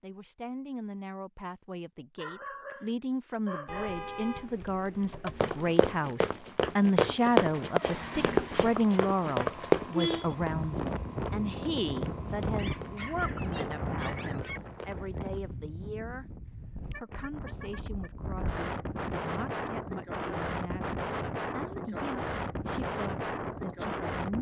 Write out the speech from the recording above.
They were standing in the narrow pathway of the gate leading from the bridge into the gardens of the great house, and the shadow of the thick-spreading laurels was around them. And he that has workmen about him every day of the year. Her conversation with Crosby did not get much beyond that, and yet she felt that she had